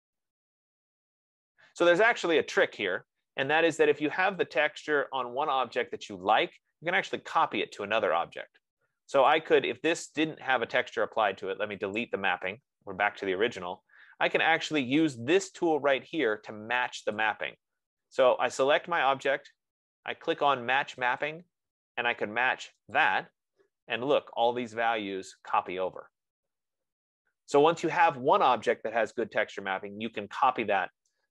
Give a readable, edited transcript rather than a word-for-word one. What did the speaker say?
So there's actually a trick here, and that is that if you have the texture on one object that you like, you can actually copy it to another object. So I could, if this didn't have a texture applied to it, let me delete the mapping. We're back to the original. I can actually use this tool right here to match the mapping. So I select my object, I click on match mapping, and I can match that. And look, all these values copy over. So once you have one object that has good texture mapping, you can copy that